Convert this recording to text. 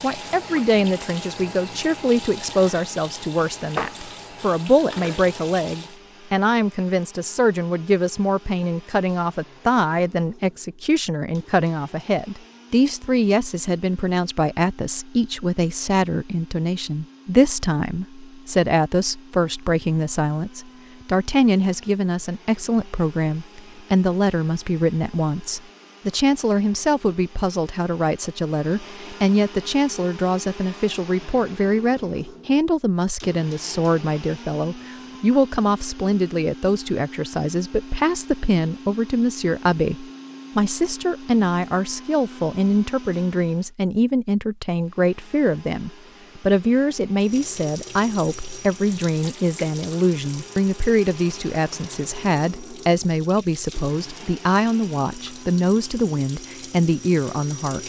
Why, every day in the trenches we go cheerfully to expose ourselves to worse than that, for a bullet may break a leg, and I am convinced a surgeon would give us more pain in cutting off a thigh than an executioner in cutting off a head." These 3 yeses had been pronounced by Athos, each with a sadder intonation. "This time," said Athos, first breaking the silence, "D'Artagnan has given us an excellent program, and the letter must be written at once." The Chancellor himself would be puzzled how to write such a letter, and yet the Chancellor draws up an official report very readily. "Handle the musket and the sword, my dear fellow. You will come off splendidly at those 2 exercises, but pass the pen over to Monsieur Abbé. My sister and I are skillful in interpreting dreams, and even entertain great fear of them. But of yours it may be said, I hope, every dream is an illusion." During the period of these 2 absences had, as may well be supposed, the eye on the watch, the nose to the wind, and the ear on the heart.